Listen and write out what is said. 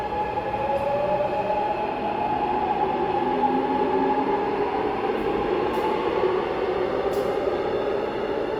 (no speech)